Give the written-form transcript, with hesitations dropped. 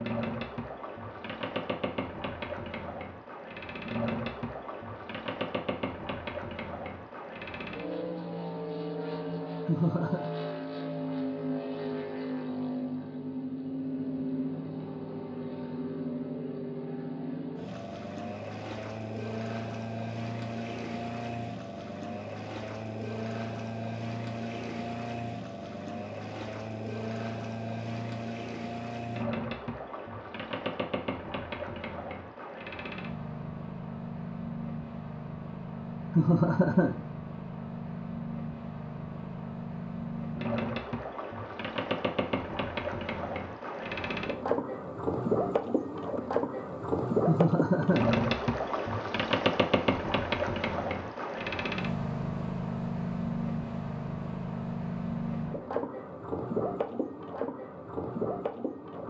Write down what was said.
(no speech)